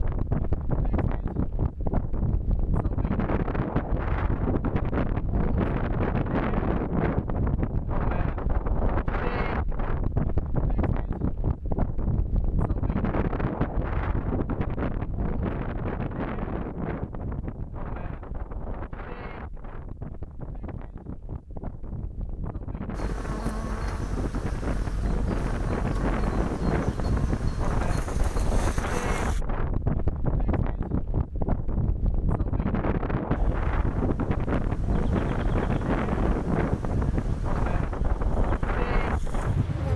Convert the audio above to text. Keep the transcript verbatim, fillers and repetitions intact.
(no speech)